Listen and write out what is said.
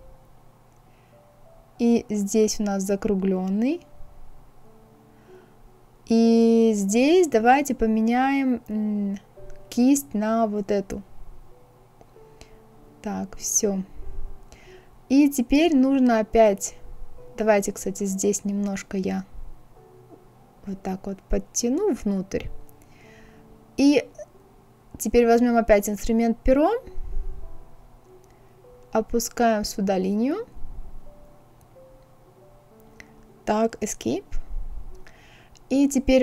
И здесь у нас закругленный. И здесь давайте поменяем кисть на вот эту. Так, все. И теперь нужно опять, давайте, кстати, здесь немножко я вот так вот подтяну внутрь. И теперь возьмем опять инструмент перо, опускаем сюда линию. Так, Escape. И теперь